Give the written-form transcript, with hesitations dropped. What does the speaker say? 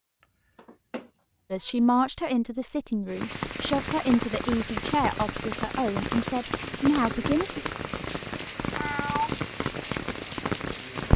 As she marched her into the sitting room, shoved her into the easy chair opposite her own, and said, "Now begin."